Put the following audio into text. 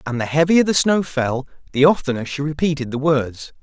and the heavier the snow fell, the oftener she repeated the words.